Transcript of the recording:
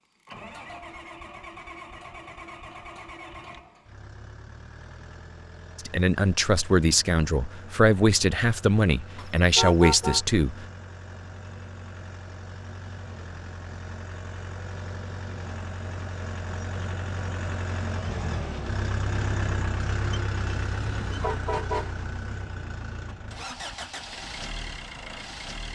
And an untrustworthy scoundrel, for I've wasted half the money, and I shall waste this too.